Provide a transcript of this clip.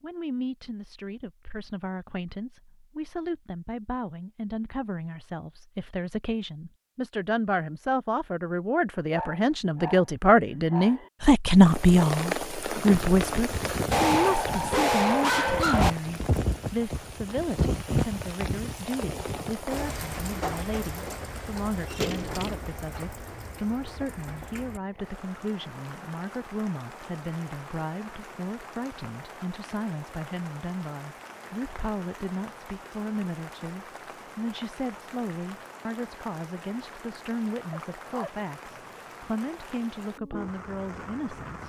When we meet in the street a person of our acquaintance, we salute them by bowing and uncovering ourselves, if there is occasion. Mr. Dunbar himself offered a reward for the apprehension of the guilty party, didn't he? That cannot be all, Ruth whispered. There must be something more pecuniary. This civility becomes a rigorous duty if they are accompanied by a lady. The longer Clarence thought of the subject, the more certainly he arrived at the conclusion that Margaret Wilmot had been either bribed or frightened into silence by Henry Dunbar. Ruth Powlett did not speak for a minute or two, and then she said slowly, Margaret's cause against the stern witness of poor facts, Clement came to look upon the girl's innocence